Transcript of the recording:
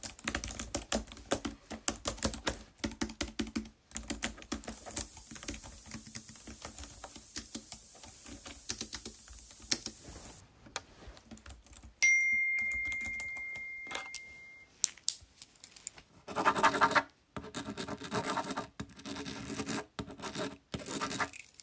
(no speech)